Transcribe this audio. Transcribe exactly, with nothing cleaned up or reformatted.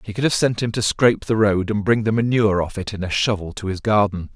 He could have sent him to scrape the road and bring the manure off it in a shovel to his garden.